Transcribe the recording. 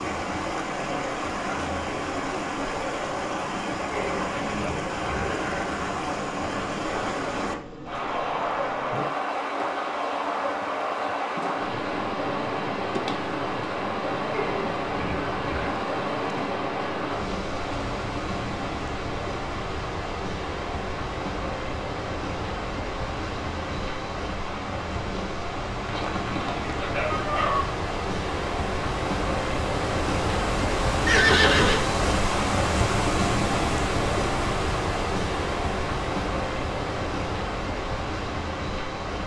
(no speech)